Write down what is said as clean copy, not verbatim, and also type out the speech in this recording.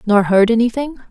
nor heard anything?